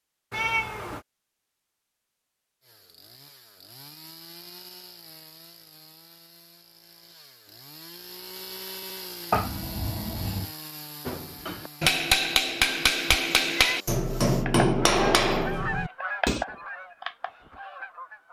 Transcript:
(no speech)